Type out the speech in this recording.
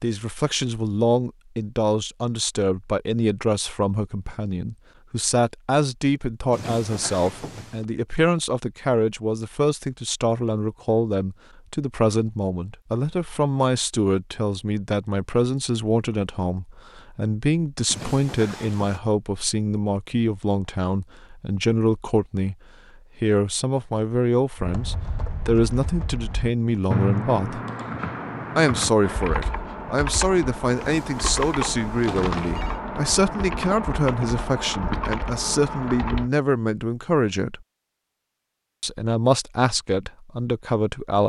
These reflections were long indulged undisturbed by any address from her companion, who sat as deep in thought as herself, and the appearance of the carriage was the first thing to startle and recall them to the present moment. A letter from my steward tells me that my presence is wanted at home, and being disappointed in my hope of seeing the Marquis of Longtown and General Courtenay, here some of my very old friends, there is nothing to detain me longer in Bath. I am sorry for it. I am sorry to find anything so disagreeable in me. I certainly cannot return his affection, and I certainly never meant to encourage it. And I must ask it under cover to Alice.